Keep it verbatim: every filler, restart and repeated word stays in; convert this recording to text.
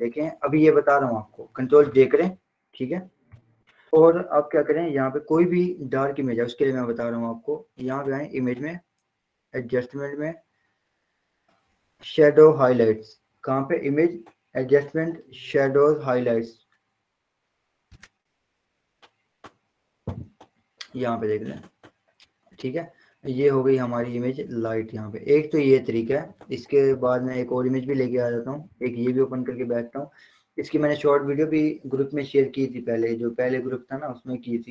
देखें अभी ये बता रहा हूँ आपको, कंट्रोल जे करें, ठीक है। और आप क्या करें, यहाँ पे कोई भी डार्क इमेज है उसके लिए मैं बता रहा हूँ आपको, यहाँ पे आए इमेज में, एडजस्टमेंट में, शेडो हाईलाइट्स, कहाँ पे, इमेज एडजस्टमेंट, शेडोज हाईलाइट्स, यहाँ पे देख लें, ठीक है। ये हो गई हमारी इमेज लाइट। यहाँ पे एक तो ये तरीका है, इसके बाद मैं एक और इमेज भी लेके आ जाता हूँ, एक ये भी ओपन करके बैठता हूँ। इसकी मैंने शॉर्ट वीडियो भी ग्रुप में शेयर की थी पहले, जो पहले ग्रुप था ना उसमें की थी।